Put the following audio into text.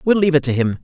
We'll leave it to him.